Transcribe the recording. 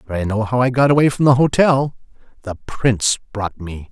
but I know how I got away from the hotel. The prince brought me.